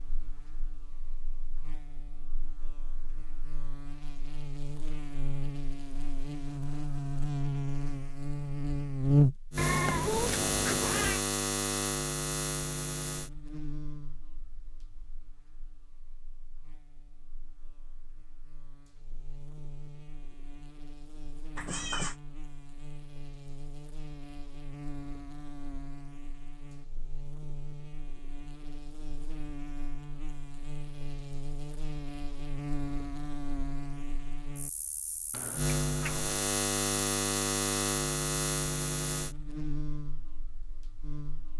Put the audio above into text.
(no speech)